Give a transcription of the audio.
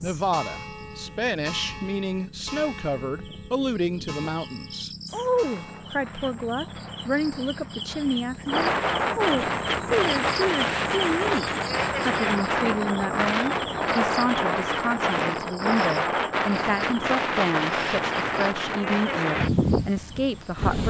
Nevada, Spanish meaning snow-covered, alluding to the mountains. Oh, cried poor Gluck, running to look up the chimney after him. Oh, dear me, chuckled McCready in that way. He sauntered disconsolately to the window and sat himself down to catch the fresh evening air and escape the hot